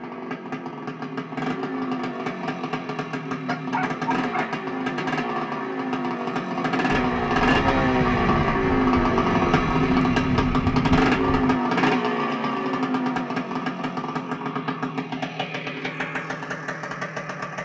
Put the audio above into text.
(no speech)